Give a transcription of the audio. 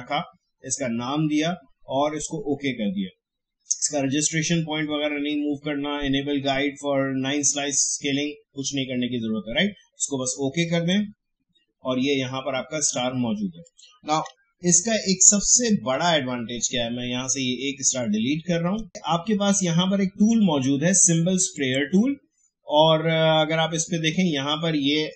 रखा, इसका नाम दिया और इसको ओके कर दिया। इसका रजिस्ट्रेशन पॉइंट वगैरह नहीं मूव करना, enable guide for 9 slice scaling कुछ नहीं करने की जरूरत है, राइट। इसको बस ओके कर दें और ये यहाँ पर आपका स्टार मौजूद है। नाउ इसका एक सबसे बड़ा एडवांटेज क्या है, मैं यहाँ से ये एक स्टार डिलीट कर रहा हूँ। आपके पास यहाँ पर एक टूल मौजूद है, सिंबल स्प्रेयर टूल, और अगर आप इस पे देखें यहाँ पर ये